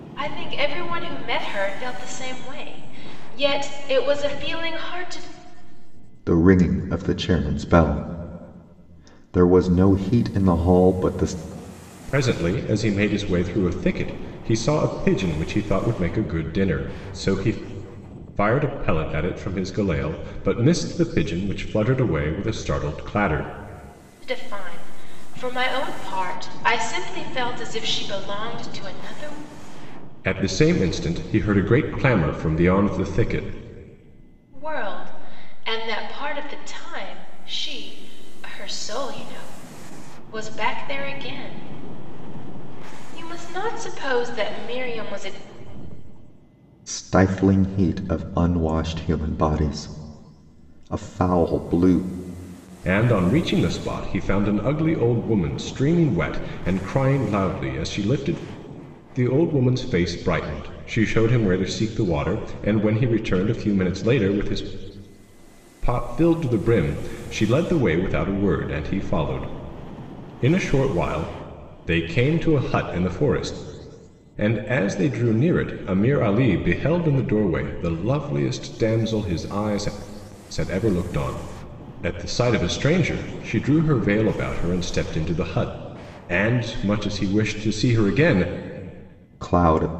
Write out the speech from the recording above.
I think everyone who met her felt the same way. Yet, it was a feeling hard to... The ringing of the chairman's bell. There was no heat in the hall but the... Presently, as he made his way through a thicket, he saw a pigeon which he thought would make a good dinner, so he fired a pellet at it from his galale, but missed the pigeon, which fluttered away with a startled clatter. Define. For my own part, I simply felt as if she belonged to another... At the same instant, he heard a great clamor from beyond the thicket. World, and that part of the time, she, her soul, you know, was back there again. You must not suppose that Miriam was a... Stifling heat of unwashed human bodies. A foul blue. And on reaching the spot, he found an ugly old woman streaming wet and crying loudly as she lifted... The old woman's face brightened. She showed him where to seek the water, and when he returned a few minutes later with his pot filled to the brim, she led the way without a word, and he followed. In a short while, they came to a hut in the forest, and as they drew near it, Amir Ali beheld in the doorway the loveliest damsel his eyes had ever looked on. At the sight of a stranger, she drew her veil about her and stepped into the hut, and, much as he wished to see her again, cloud